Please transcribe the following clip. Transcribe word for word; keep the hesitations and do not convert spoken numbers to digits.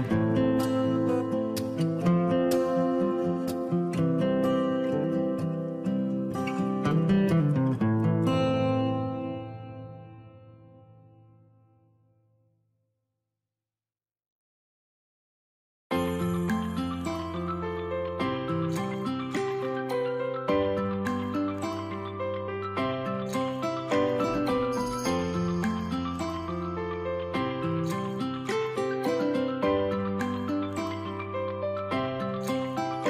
(no speech)